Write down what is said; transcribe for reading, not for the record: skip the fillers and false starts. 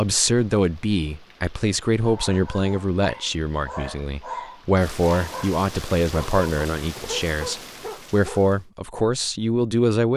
Absurd though it be, I place great hopes on your playing of roulette, she remarked musingly. Wherefore, you ought to play as my partner and on equal shares. Wherefore, of course, you will do as I wish.